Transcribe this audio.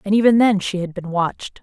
and even then she had been watched.